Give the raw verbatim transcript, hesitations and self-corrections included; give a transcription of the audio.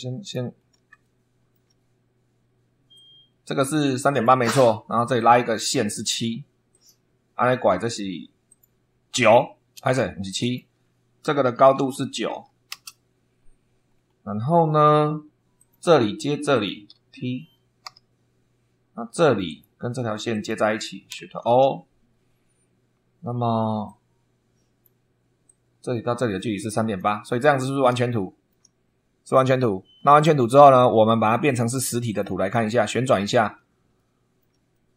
先先，这个是 三点八 没错，然后这里拉一个线是七，按来拐这是九，拍谁？不是七，这个的高度是九，然后呢，这里接这里 T， 那这里跟这条线接在一起 Shift O， 那么这里到这里的距离是 三点八， 所以这样子是不是完全图？是完全图。那完全图之后呢，我们把它变成是实体的图来看一下，旋转一下，